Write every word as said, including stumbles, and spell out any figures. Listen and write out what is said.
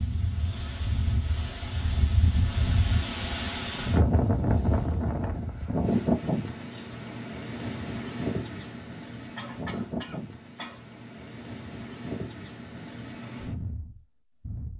(no speech)